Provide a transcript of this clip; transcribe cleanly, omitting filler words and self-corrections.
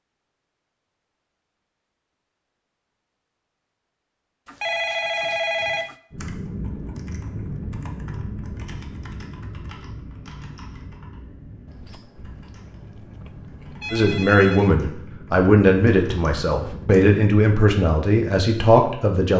Is a married woman. I wouldn't admit it to myself. Made it into impersonality as he talked of the jealous